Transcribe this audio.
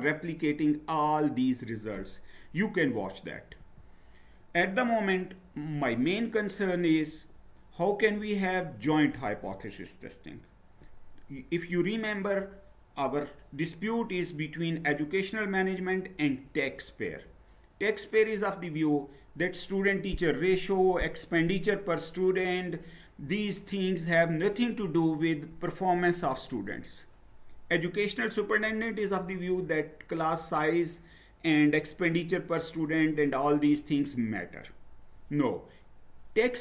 replicating all these results. You can watch that. At the moment, my main concern is how can we have joint hypothesis testing? If you remember, our dispute is between educational management and taxpayer. Taxpayer is of the view that student-teacher ratio, expenditure per student, these things have nothing to do with performance of students. Educational superintendent is of the view that class size and expenditure per student and all these things matter. No.